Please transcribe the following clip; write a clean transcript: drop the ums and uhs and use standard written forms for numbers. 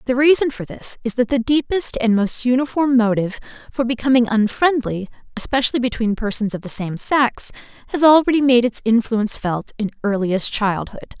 The reason for this is that the deepest and most uniform motive for becoming unfriendly, especially between persons of the same sex, has already made its influence felt in earliest childhood.